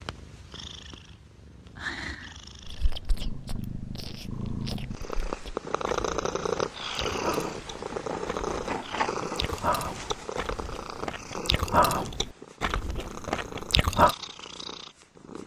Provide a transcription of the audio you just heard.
(no speech)